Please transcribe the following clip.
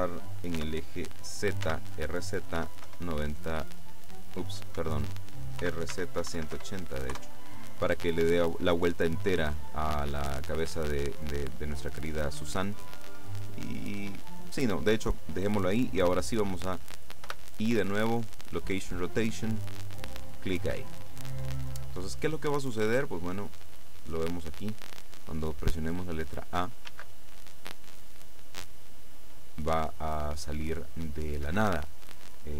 en el eje Z, RZ 180 de hecho, para que le dé la vuelta entera a la cabeza de nuestra querida Susan. Y sí, no, de hecho dejémoslo ahí, y ahora sí vamos a y de nuevo location rotation, clic ahí. Entonces, ¿qué es lo que va a suceder? Pues bueno, lo vemos aquí. Cuando presionemos la letra A, va a salir de la nada.